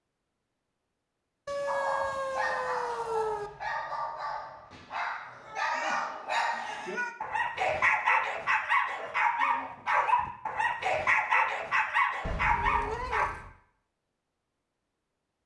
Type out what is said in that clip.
(no speech)